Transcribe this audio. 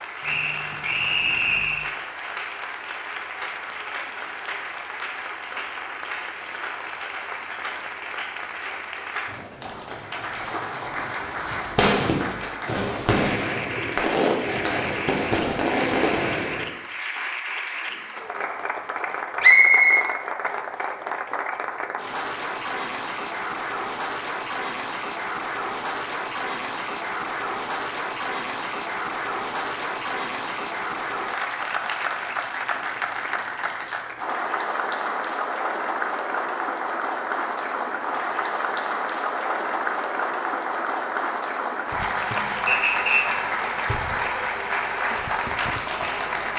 (no speech)